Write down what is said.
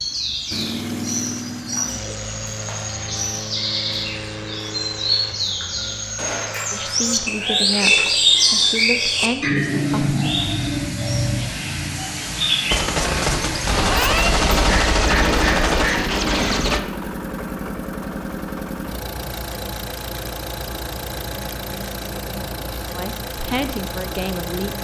Seem to be getting out as we look endlessly up. Panting for a game of leap